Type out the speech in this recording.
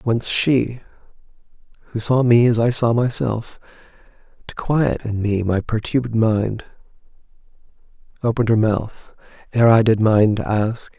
Once she, who saw me as I saw myself, to quiet in me my perturbed mind, opened her mouth, ere I did mind to ask,